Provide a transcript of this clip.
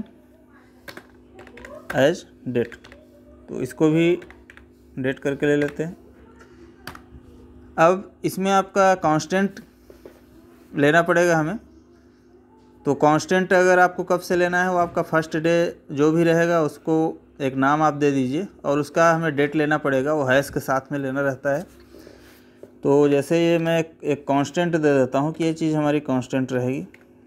As date, तो इसको भी डेट करके ले लेते हैं। अब इसमें आपका कांस्टेंट लेना पड़ेगा हमें, तो कांस्टेंट अगर आपको कब से लेना है वो आपका फर्स्ट डे जो भी रहेगा उसको एक नाम आप दे दीजिए और उसका हमें डेट लेना पड़ेगा, वो हैश के साथ में लेना रहता है। तो जैसे ये मैं एक कांस्टेंट दे देता हूँ कि ये चीज़ हमारी कांस्टेंट रहेगी।